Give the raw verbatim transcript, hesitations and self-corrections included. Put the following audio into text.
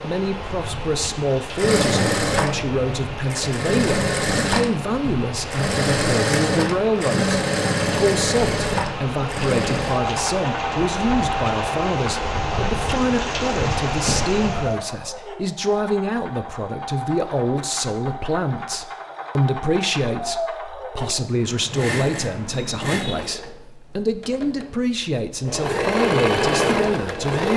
Many prosperous small forges on the country roads of Pennsylvania became valueless after the building of the railroads. Coarse salt, evaporated by the sun, was used by our fathers, but the finer product of the steam process is driving out the product of the old solar plants. One depreciates, possibly is restored later and takes a high place, and again depreciates until finally it is thrown out of use.